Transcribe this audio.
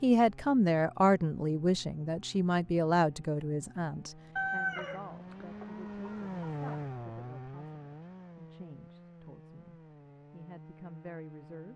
He had come there ardently wishing that she might be allowed to go to his aunt, and resolved that he would take her himself if it were possible, and changed towards me. He had become very reserved